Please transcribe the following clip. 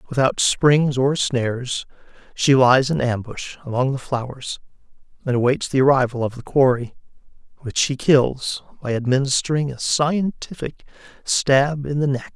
Without springs or snares, she lies in ambush among the flowers and awaits the arrival of the quarry, which she kills by administering a scientific stab in the neck.